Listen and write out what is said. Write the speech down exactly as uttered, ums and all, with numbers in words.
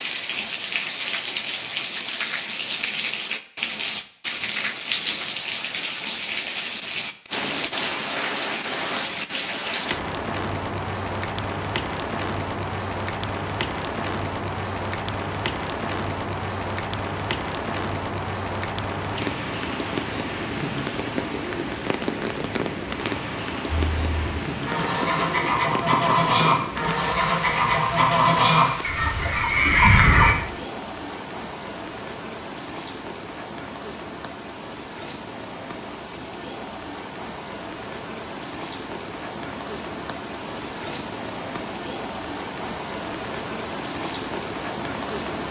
(no speech)